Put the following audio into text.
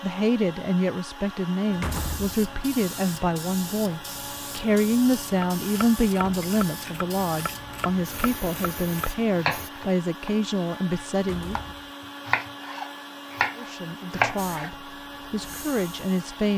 The hated and yet respected name was repeated as by one voice, carrying the sound even beyond the limits of the lodge, while his people had been impaired by his occasional and besetting of the tribe. His courage and his fame